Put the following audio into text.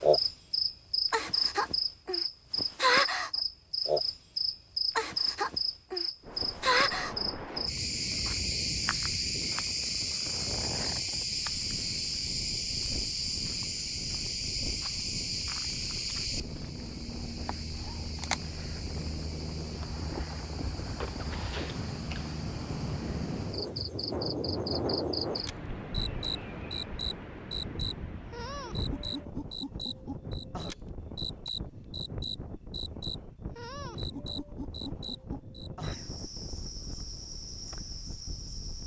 (no speech)